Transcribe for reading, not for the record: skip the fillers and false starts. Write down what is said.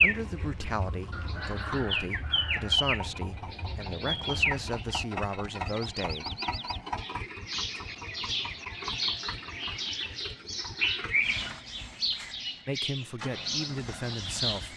Under the brutality, the cruelty, the dishonesty, and the recklessness of the sea robbers of those days, make him forget even to defend himself.